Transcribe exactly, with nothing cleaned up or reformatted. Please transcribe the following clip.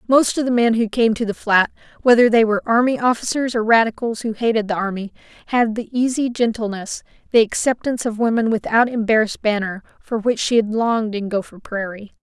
Most of the men who came to the flat, whether they were army officers or radicals who hated the army, had the easy gentleness, the acceptance of women without embarrassed banner, for which she had longed in Gopher Prairie.